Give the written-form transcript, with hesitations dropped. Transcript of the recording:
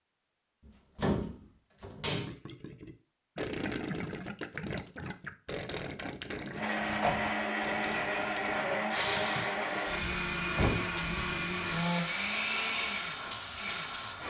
(no speech)